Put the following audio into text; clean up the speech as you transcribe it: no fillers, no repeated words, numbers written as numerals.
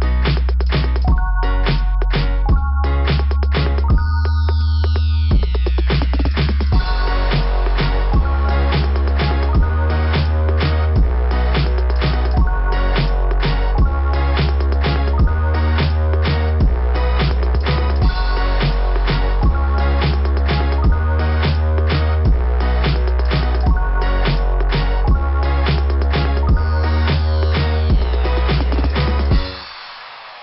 (no speech)